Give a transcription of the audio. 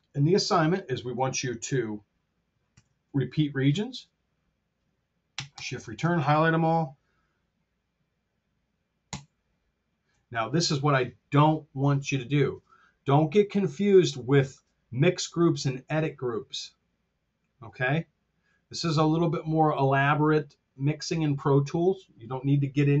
And the assignment is we want you to repeat regions, shift return, highlight them all. Now, this is what I don't want you to do. Don't get confused with mix groups and edit groups, okay? This is a little bit more elaborate mixing in Pro Tools. You don't need to get into